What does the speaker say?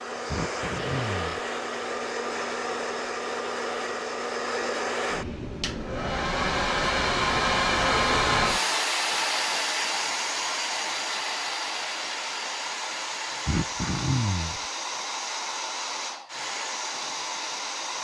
(no speech)